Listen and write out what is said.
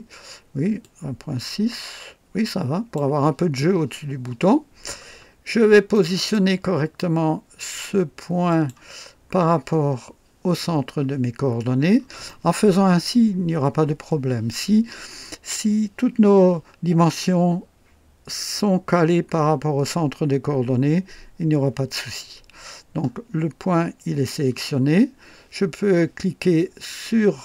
Oui, 1.6. Oui, ça va, pour avoir un peu de jeu au-dessus du bouton. Je vais positionner correctement ce point par rapport au centre de mes coordonnées. En faisant ainsi, il n'y aura pas de problème. Si toutes nos dimensions sont calées par rapport au centre des coordonnées, il n'y aura pas de souci. Donc le point, il est sélectionné. Je peux cliquer sur